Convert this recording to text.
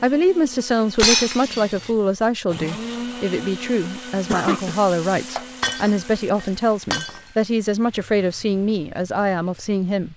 I believe Mr. Solmes will look as much like a fool as I shall do, if it be true, as my uncle Harlowe writes, and as Betty often tells me, that he is as much afraid of seeing me, as I am of seeing him.